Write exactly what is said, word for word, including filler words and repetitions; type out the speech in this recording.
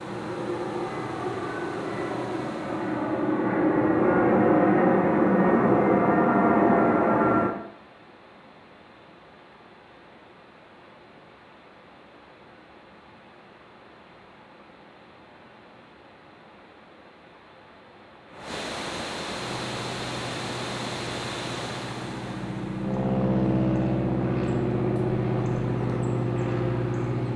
(no speech)